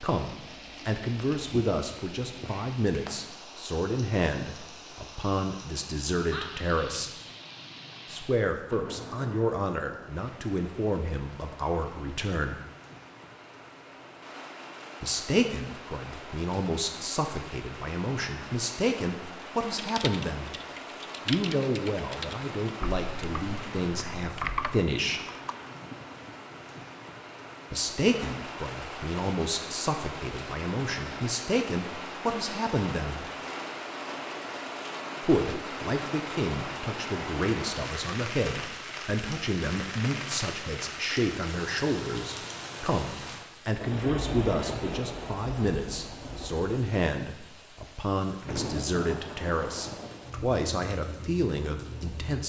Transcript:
Come and converse with us for just 5 minutes, sword in hand, upon this deserted terrace. Swear first on your honor not to inform him of our return." "Mistaken?" cried the queen, almost suffocated by emotion. "Mistaken? What has happened, then?" "You know well that I don't like to leave things half-finished." "Mistaken?" cried the queen, almost suffocated by emotion. "Mistaken? What has happened, then?" Hood, like the king, touched the greatest of us on the head, and touching them made such heads shake on their shoulders. Come and converse with us for just 5 minutes, sword in hand, upon this deserted terrace. Twice I had a feeling of intense